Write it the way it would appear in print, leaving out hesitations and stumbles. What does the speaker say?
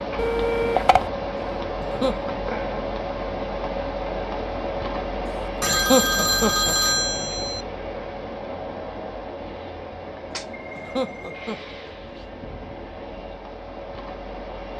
(no speech)